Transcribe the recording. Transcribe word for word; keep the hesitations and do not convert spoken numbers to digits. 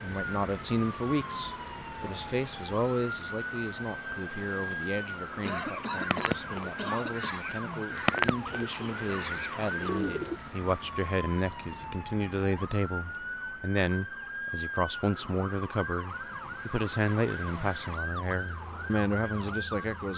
You might not have seen him for weeks, but his face was always, as likely as not, to appear over the edge of a crane platform just when that marvelous mechanical intuition of his was badly needed. He watched your head and neck as he continued to lay the table, and then, as he crossed once more to the cupboard, he put his hand lightly in passing on her hair. Commander Huffins are just like echoes